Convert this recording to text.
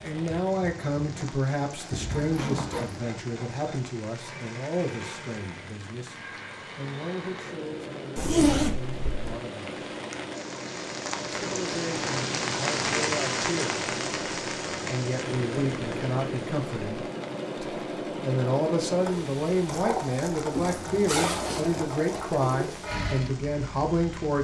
And now I come to perhaps the strangest adventure that happened to us in all of this strange business, and one of which shows and yet we weep and cannot be comforted. And then all of a sudden, the lame white man with a black beard uttered a great cry and began hobbling towards